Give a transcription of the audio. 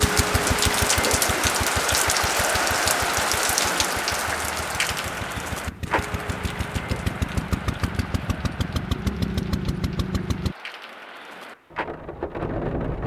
(no speech)